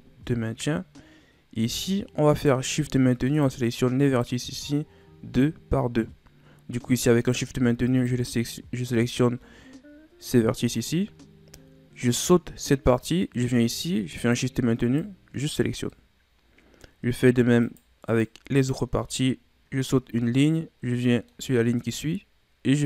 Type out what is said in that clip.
de maintien. Ici, on va faire Shift maintenu, on sélectionne les vertices ici, 2 par 2. Du coup, ici, avec un Shift maintenu, je sélectionne ces vertices ici. Je saute cette partie, je viens ici, je fais un Shift maintenu, je sélectionne. Je fais de même avec les autres parties, je saute une ligne, je viens sur la ligne qui suit, et je